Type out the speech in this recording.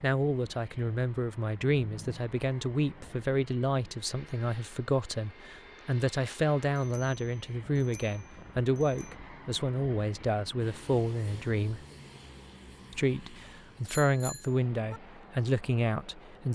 Now all that I can remember of my dream is that I began to weep for very delight of something I had forgotten, and that I fell down the ladder into the room again, and awoke, as one always does with a fall in a dream. Street, and throwing up the window, and looking out, and